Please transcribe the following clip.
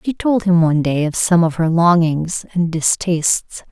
She told him one day of some of her longings and distastes.